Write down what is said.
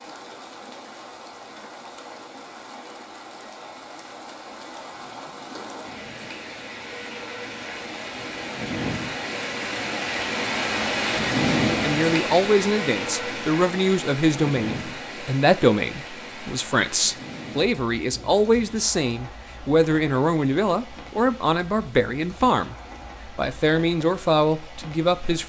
and nearly always in advance, the revenues of his domain, and that domain was France. Slavery is always the same, whether in a Roman villa or on a barbarian farm. By fair means or foul, to give up his